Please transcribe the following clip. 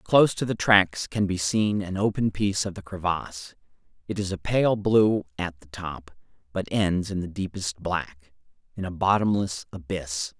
Close to the tracks can be seen an open piece of the crevasse. It is a pale blue at the top, but ends in the deepest black, in a bottomless abyss.